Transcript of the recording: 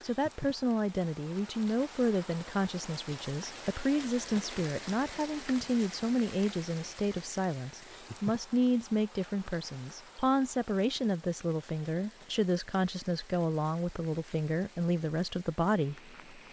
To that personal identity reaching no further than consciousness reaches, a pre-existent spirit, not having continued so many ages in a state of silence, must needs make different persons. Upon separation of this little finger, should this consciousness go along with the little finger and leave the rest of the body,